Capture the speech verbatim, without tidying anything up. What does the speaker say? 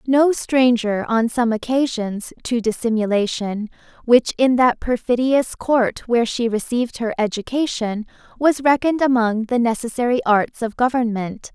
no stranger on some occasions to dissimulation, which in that perfidious court where she received her education was reckoned among the necessary arts of government.